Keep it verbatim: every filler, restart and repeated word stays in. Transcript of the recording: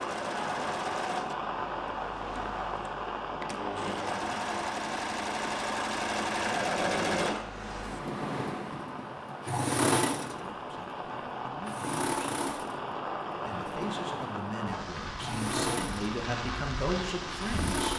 And the faces of the men at work seemed suddenly to have become those of friends.